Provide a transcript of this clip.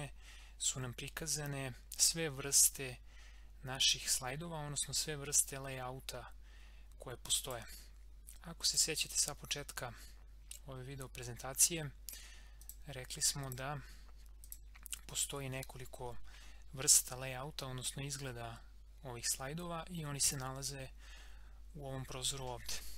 su nam prikazane sve vrste naših slajdova, odnosno sve vrste layouta koje postoje. Ako se sjećate sa početka ove video prezentacije, rekli smo da postoji nekoliko vrsta layouta, odnosno izgleda ovih slajdova, i oni se nalaze u ovom prozoru ovdje.